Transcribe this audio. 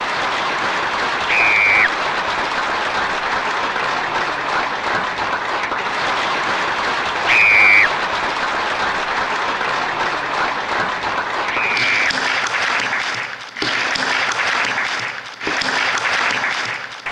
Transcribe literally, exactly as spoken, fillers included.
(no speech)